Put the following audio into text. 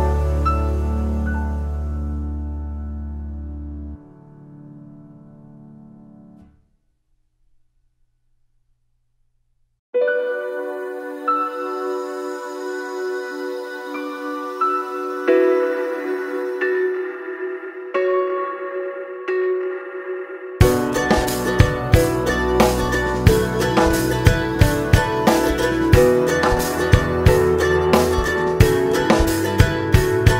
(no speech)